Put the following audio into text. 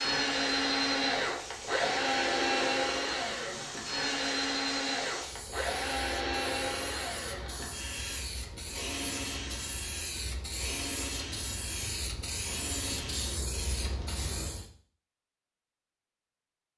(no speech)